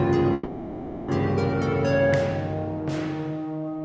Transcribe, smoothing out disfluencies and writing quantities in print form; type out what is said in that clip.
(no speech)